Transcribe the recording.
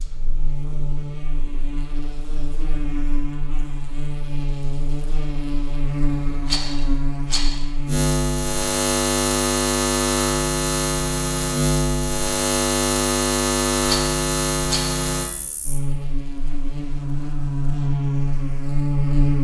(no speech)